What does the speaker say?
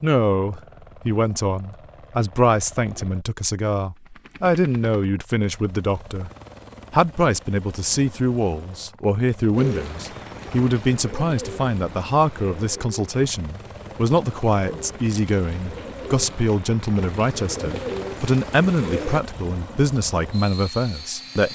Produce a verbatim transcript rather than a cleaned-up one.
"No," he went on, as Bryce thanked him and took a cigar. "I didn't know you'd finished with the doctor." Had Bryce been able to see through walls, or hear through windows, he would have been surprised to find that the Harker of this consultation was not the quiet, easygoing, gossipy old gentleman of Wrychester, but an eminently practical and businesslike man of affairs. The